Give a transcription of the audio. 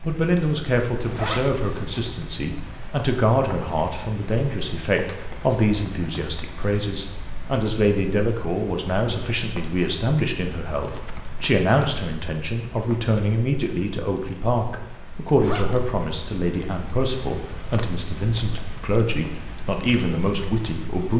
But Belinda was careful to preserve her consistency, and to guard her heart from the dangerous effect of these enthusiastic praises; and as Lady Delacour was now sufficiently re-established in her health, she announced her intention of returning immediately to Oakly park, according to her promise to Lady Anne Percival and to Mr. Vincent. Clergy, not even the most witty or